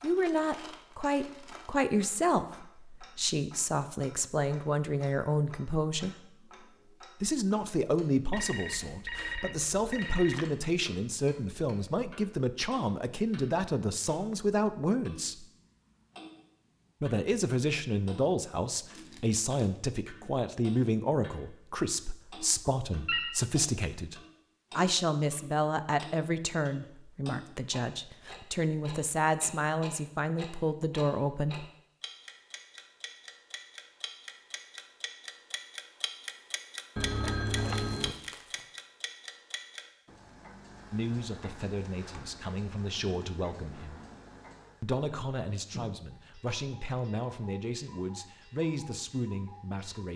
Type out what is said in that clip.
You were not quite yourself, she softly explained, wondering at her own composure. This is not the only possible sort, but the self-imposed limitation in certain films might give them a charm akin to that of the songs without words. But there is a physician in the doll's house, a scientific, quietly moving oracle, crisp, Spartan, sophisticated. I shall miss Bella at every turn, remarked the judge, turning with a sad smile as he finally pulled the door open. News of the feathered natives coming from the shore to welcome him. Donnacona and his tribesmen, rushing pell-mell from the adjacent woods, raised the swooning masquerade.